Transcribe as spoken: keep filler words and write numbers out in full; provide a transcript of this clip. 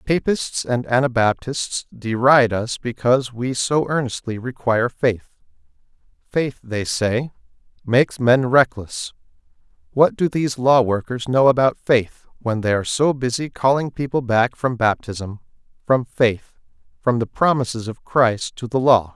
Papists and Anabaptists deride us because we so earnestly require faith. Faith, they say, makes men reckless. What do these law workers know about faith when they are so busy calling people back from baptism, from faith, from the promises of Christ to the law?